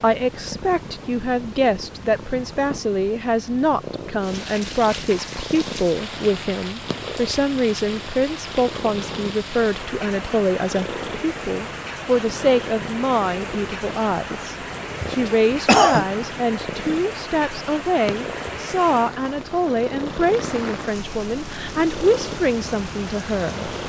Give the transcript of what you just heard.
"I expect you have guessed that Prince Vasíli has not come and brought his pupil with him?" For some reason Prince Bolkónski referred to Anatole as a "pupil" for the sake of my beautiful eyes. He raised his eyes and 2 steps away saw Anatole embracing the Frenchwoman and whispering something to her.